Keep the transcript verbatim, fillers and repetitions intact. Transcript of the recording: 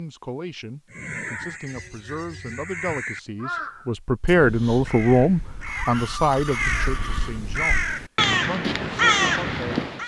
collation, consisting of preserves and other delicacies, was prepared in the little room on the side of the Church of Saint Jean.